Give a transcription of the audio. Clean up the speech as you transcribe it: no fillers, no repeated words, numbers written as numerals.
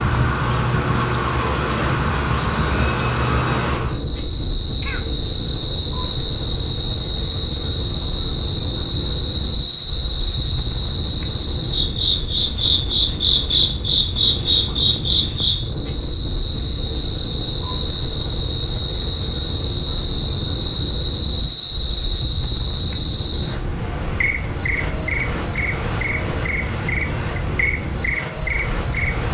(no speech)